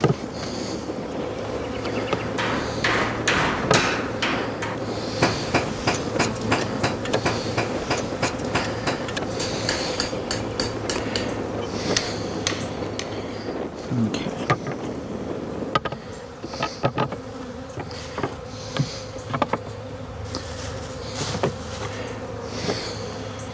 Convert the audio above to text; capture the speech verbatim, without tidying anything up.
(no speech)